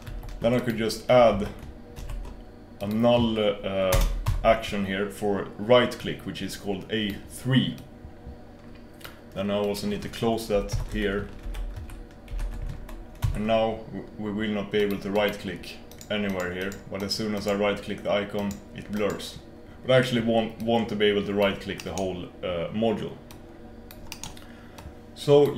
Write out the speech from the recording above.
Then I could just add a null action here for right click, which is called A3. Then I also need to close that here. And now we will not be able to right click anywhere here, but as soon as I right click the icon, it blurs. But I actually want to be able to right click the whole module. So